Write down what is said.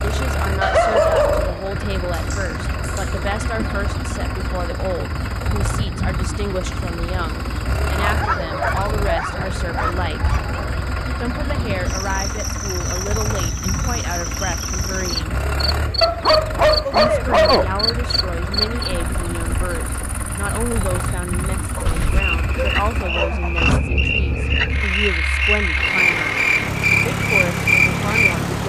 Dishes are not served up to the whole table at first, but the best are first set before the old, whose seats are distinguished from the young, and after them all the rest are served alike. Thumper the Hare arrived at school a little late and quite out of breath from hurrying. In spring, Yowler destroys many eggs and young birds, not only those found in nests on the ground, but also those in nests in trees, for he is a splendid climber. Big Forest was a fun one to